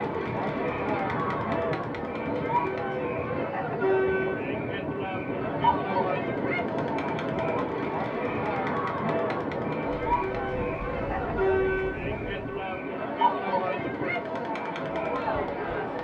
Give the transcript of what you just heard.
(no speech)